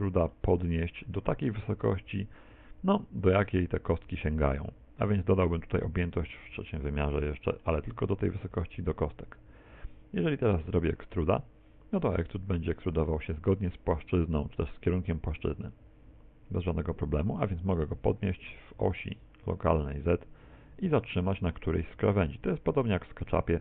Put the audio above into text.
ruda podnieść do takiej wysokości, no do jakiej te kostki sięgają. A więc dodałbym tutaj objętość w trzecim wymiarze jeszcze, ale tylko do tej wysokości do kostek. Jeżeli teraz zrobię ekstruda, no to ekstrud będzie ekstrudował się zgodnie z płaszczyzną, czy też z kierunkiem płaszczyzny. Bez żadnego problemu, a więc mogę go podnieść w osi lokalnej Z i zatrzymać na którejś z krawędzi. To jest podobnie jak w SketchUpie,